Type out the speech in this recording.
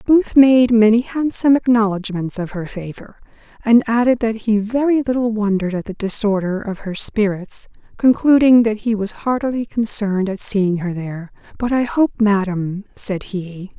Booth made many handsome acknowledgments of her favor, and added that he very little wondered at the disorder of her spirits, concluding that he was heartily concerned at seeing her there. "But I hope, madam," said he,